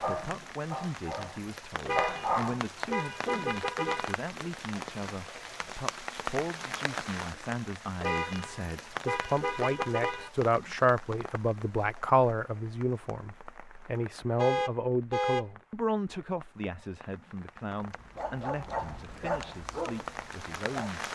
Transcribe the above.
The pup went and did as he was told, and when the two had fallen asleep without meeting each other, Pup poured the juice in Lysander's eyes and said... His plump white neck stood out sharply above the black collar of his uniform, and he smelled of eau de cologne. Oberon took off the ass's head from the clown and left him to finish his sleep with his own